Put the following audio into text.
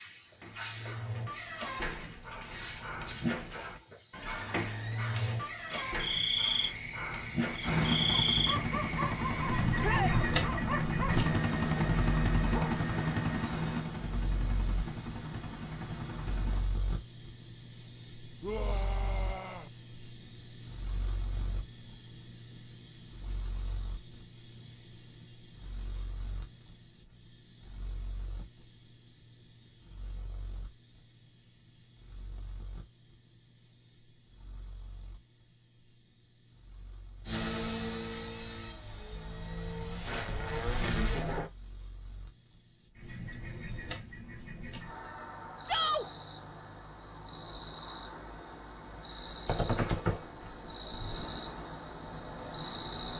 (no speech)